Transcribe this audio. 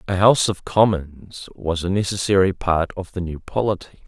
A House of Commons was a necessary part of the new polity.